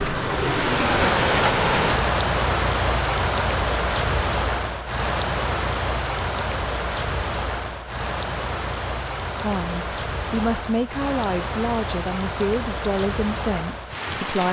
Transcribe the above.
We must make our lives larger than the field of dollars and cents, supply